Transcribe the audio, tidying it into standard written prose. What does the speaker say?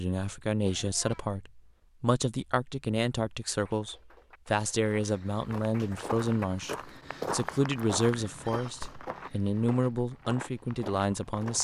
in Africa and Asia set apart. Much of the Arctic and Antarctic circles, vast areas of mountain land and frozen marsh, secluded reserves of forest, and innumerable unfrequented lines upon the sea.